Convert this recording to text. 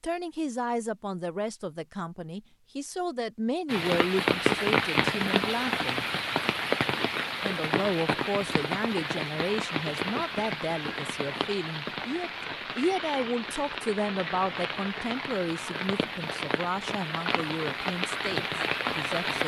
Turning his eyes upon the rest of the company, he saw that many were looking straight at him and laughing. And although, of course, the younger generation has not that delicacy of feeling, yet I will talk to them about the contemporary significance of Russia among the European states.